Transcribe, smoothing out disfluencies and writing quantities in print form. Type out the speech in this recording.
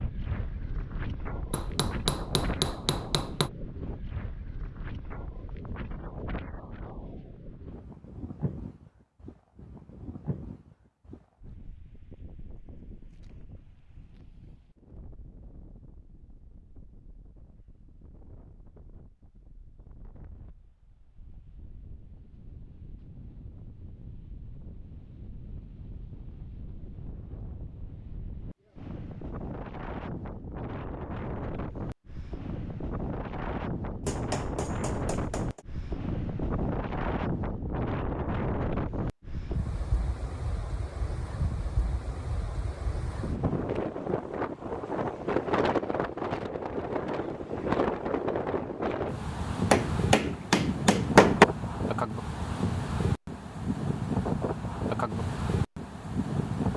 (no speech)